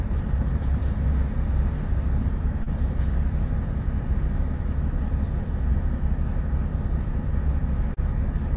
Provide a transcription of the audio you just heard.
(no speech)